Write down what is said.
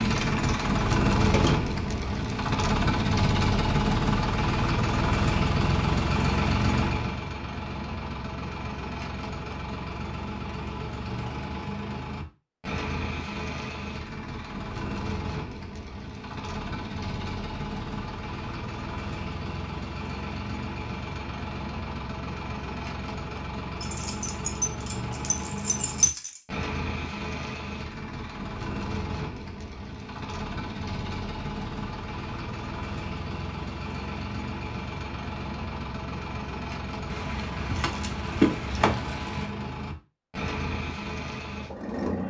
(no speech)